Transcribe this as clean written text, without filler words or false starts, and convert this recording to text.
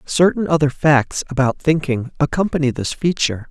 Certain other facts about thinking accompany this feature.